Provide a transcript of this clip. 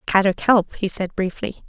"Cadok help," he said briefly.